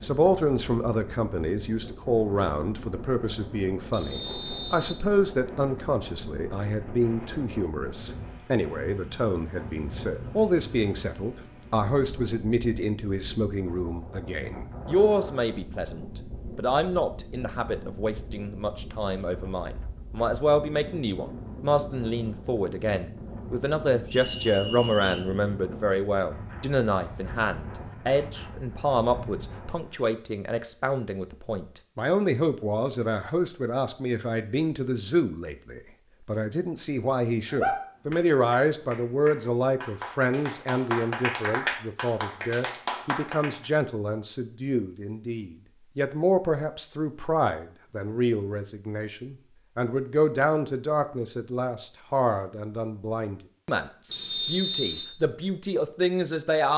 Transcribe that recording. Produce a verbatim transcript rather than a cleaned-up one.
Subalterns from other companies used to call round for the purpose of being funny. I suppose that unconsciously I had been too humorous. Anyway, the tone had been set. All this being settled, our host was admitted into his smoking room again. Yours may be pleasant, but I'm not in the habit of wasting much time over mine. Might as well be making a new one. Marsden leaned forward again, with another gesture Romoran remembered very well, dinner knife in hand, edge and palm upwards, punctuating and expounding with the point. My only hope was that our host would ask me if I'd been to the zoo lately, but I didn't see why he should. Familiarized by the words alike of friends and the indifferent to the thought of death, he becomes gentle and subdued indeed, yet more perhaps through pride than real resignation, and would go down to darkness at last, hard and unblinded. Romance, beauty, the beauty of things as they are.